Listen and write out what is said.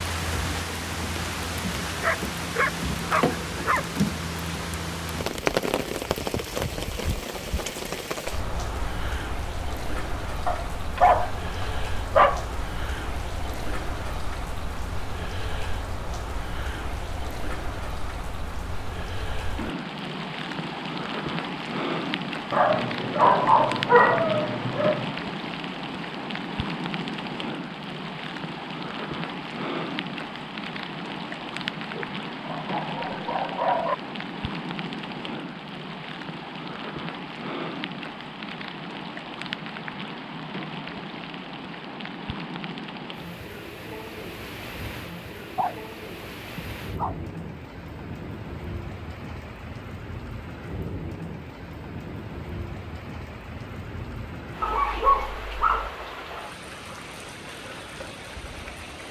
(no speech)